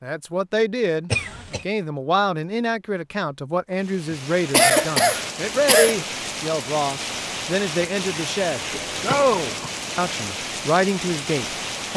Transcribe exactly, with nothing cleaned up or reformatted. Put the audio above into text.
That's what they did. I gave them a wild and inaccurate account of what Andrews' raiders had done. Get ready, yelled Ross. Then as they entered the shed, go! Crouching, riding to his gate,